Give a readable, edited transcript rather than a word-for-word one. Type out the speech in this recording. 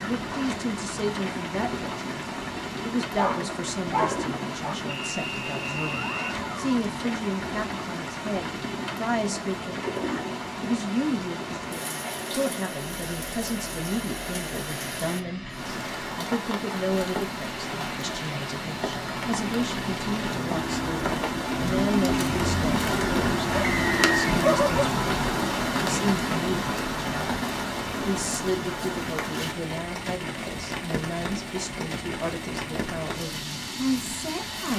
It pleased him to say to her from that lecture, it was doubtless for some destiny which I shall accept without knowing. Seeing a Phrygian caput on its head, Bias spoke of it. It was you who had prepared. So it happened that in the presence of immediate danger which was done and past, I could think of no other defense than Christianity, which, as the day should continue to walk slowly, a man measured his steps towards some distance from me. He seemed to me. He slid with difficulty into a narrow hiding place, and the nuns, whispering through articles of the tower over him. I said I